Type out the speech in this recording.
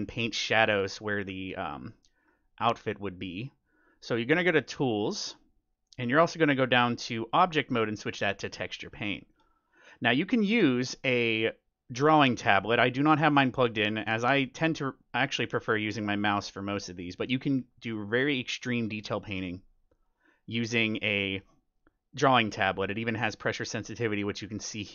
paint shadows where the outfit would be. So you're going to go to Tools, and you're also going to go down to Object Mode and switch that to Texture Paint. Now you can use a drawing tablet. I do not have mine plugged in, as I tend to actually prefer using my mouse for most of these, but you can do very extreme detail painting using a drawing tablet. It even has pressure sensitivity, which you can see